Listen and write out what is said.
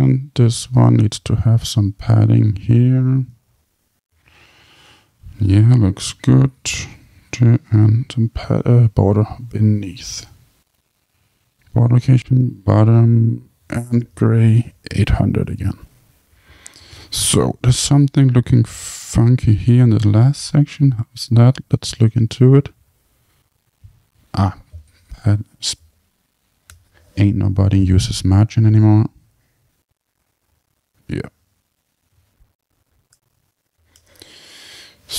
And this one needs to have some padding here. Yeah, looks good. And some border beneath. Border location, bottom, and gray 800 again. So there's something looking funky here in the last section. How's that? Let's look into it. Ain't nobody uses margin anymore. Yeah.